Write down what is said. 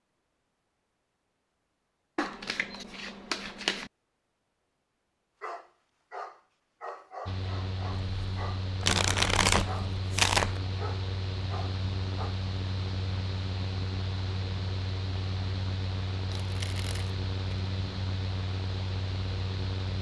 (no speech)